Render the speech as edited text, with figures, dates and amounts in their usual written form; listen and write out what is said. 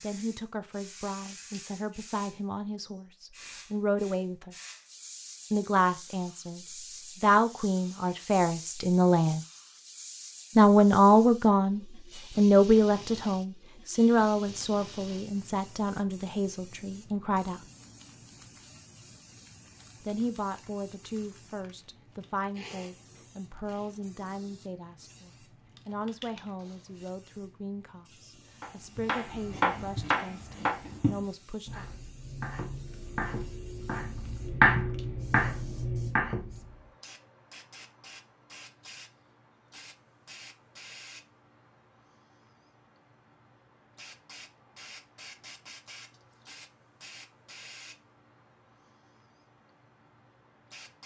Then he took her for his bride, and set her beside him on his horse, and rode away with her. And the glass answered, Thou, Queen, art fairest in the land. Now when all were gone, and nobody left at home, Cinderella went sorrowfully and sat down under the hazel tree, and cried out. Then he bought for the two first the fine clothes, and pearls and diamonds they'd asked for. And on his way home, as he rode through a green copse, a sprig of hazel brushed against him, and almost pushed out.